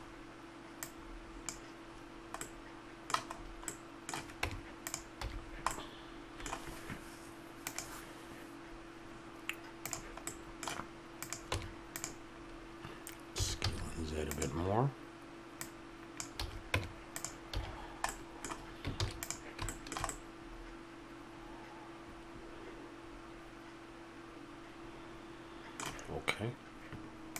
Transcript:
Squeeze it a bit more. Okay.